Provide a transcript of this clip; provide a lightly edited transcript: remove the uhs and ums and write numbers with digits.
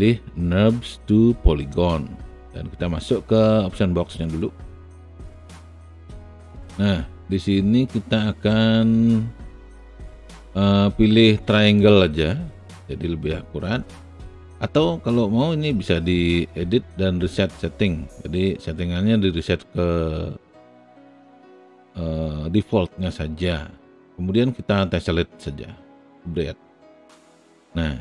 pilih Nubs to Polygon dan kita masuk ke option box-nya dulu. Nah, di sini kita akan pilih triangle aja, jadi lebih akurat. Atau kalau mau ini bisa diedit dan reset setting. Jadi settingannya di reset ke defaultnya saja. Kemudian kita tessellate saja, bread. Nah,